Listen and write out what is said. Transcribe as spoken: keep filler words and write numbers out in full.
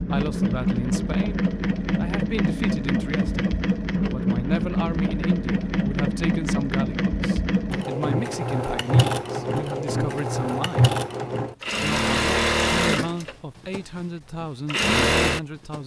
I lost a battle in Spain. I have been defeated in Trieste, but my naval army in India would have taken some galleons, and my Mexican pioneers would have discovered some mines. An amount of eight hundred thousand and eight hundred thousand